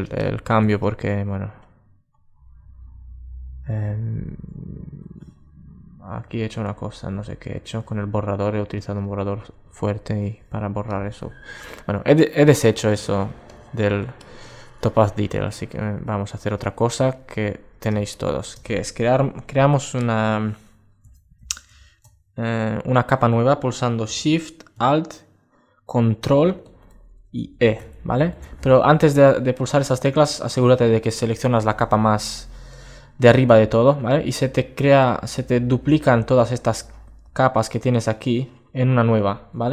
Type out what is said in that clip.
el cambio porque, bueno, aquí he hecho una cosa, no sé qué he hecho con el borrador, he utilizado un borrador fuerte para borrar eso. Bueno, he deshecho eso del Topaz Detail, así que vamos a hacer otra cosa que tenéis todos, que es creamos una capa nueva pulsando Shift, Alt, Control y E, ¿vale? Pero antes de pulsar esas teclas, asegúrate de que seleccionas la capa más de arriba de todo, ¿vale? Y se te duplican todas estas capas que tienes aquí en una nueva, ¿vale?